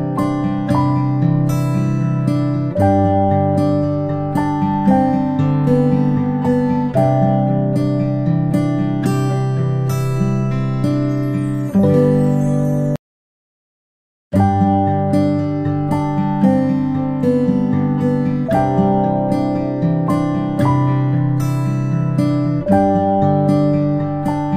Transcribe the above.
(no speech)